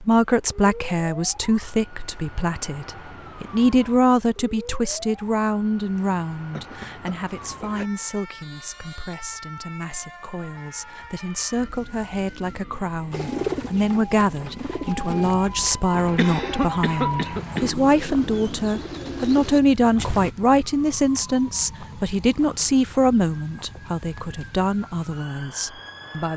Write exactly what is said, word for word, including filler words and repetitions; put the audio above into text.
Margaret's black hair was too thick to be plaited. It needed rather to be twisted round and round and have its fine silkiness compressed into massive coils that encircled her head like a crown and then were gathered into a large spiral knot behind. His wife and daughter had not only done quite right in this instance, but he did not see for a moment how they could have done otherwise. By